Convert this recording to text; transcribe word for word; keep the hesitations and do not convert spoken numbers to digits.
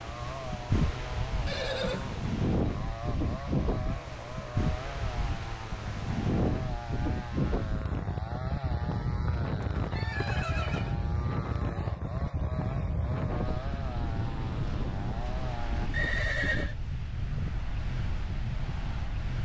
(no speech)